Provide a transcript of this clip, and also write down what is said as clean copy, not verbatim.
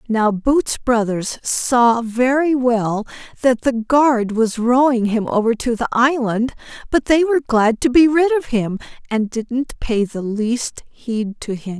Now Boots Brothers saw very well that the guard was rowing him over to the island, but they were glad to be rid of him and didn't pay the least heed to him.